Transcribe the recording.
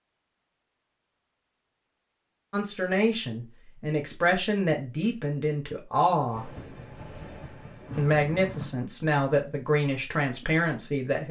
Consternation, an expression that deepened into awe and magnificence now that the greenish transparency that